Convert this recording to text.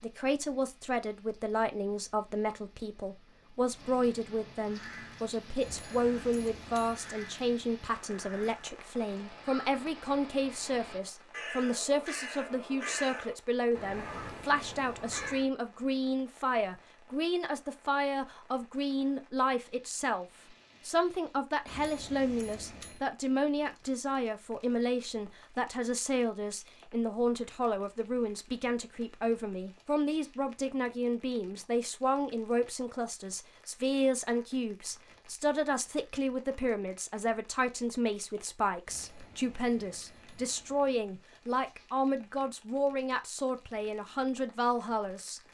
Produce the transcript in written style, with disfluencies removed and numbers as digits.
The crater was threaded with the lightnings of the metal people, was broidered with them, was a pit woven with vast and changing patterns of electric flame. From every concave surface, from the surfaces of the huge circlets below them, flashed out a stream of green fire, green as the fire of green life itself. Something of that hellish loneliness, that demoniac desire for immolation that has assailed us in the haunted hollow of the ruins began to creep over me. From these Brobdingnagian beams they swung in ropes and clusters, spheres and cubes, studded as thickly with the pyramids as ever Titan's mace with spikes. Stupendous, destroying, like armoured gods roaring at swordplay in 100 Valhallas.